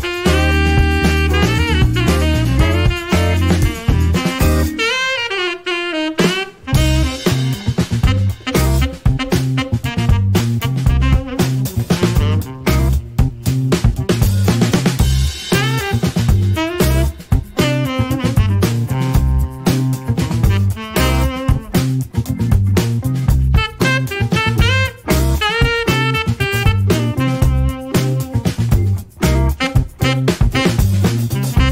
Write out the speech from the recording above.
(no speech)